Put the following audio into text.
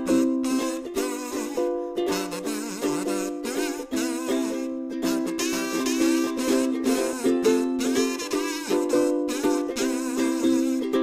(no speech)